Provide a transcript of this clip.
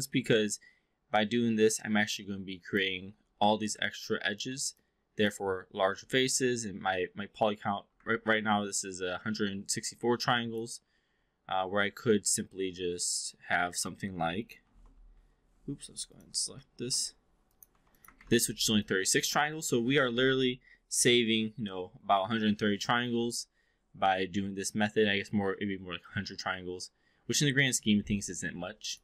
That's because by doing this, I'm actually going to be creating all these extra edges, therefore larger faces, and my poly count right now, this is 164 triangles, where I could simply just have something like, oops, let's go ahead and select this, which is only 36 triangles. So we are literally saving, about 130 triangles by doing this method. I guess maybe more like 100 triangles, which in the grand scheme of things isn't much.